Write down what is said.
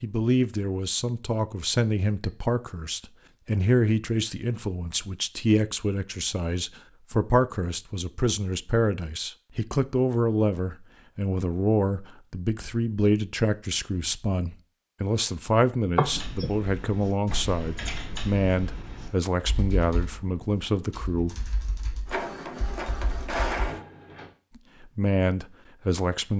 He believed there was some talk of sending him to Parkhurst, and here he traced the influence which T. X. would exercise, for Parkhurst was a prisoner's paradise. He clicked over a lever, and with a roar the big 3-bladed tractor screw spun. In less than 5 minutes the boat had come alongside, manned, as Lexman gathered from a glimpse of the crew.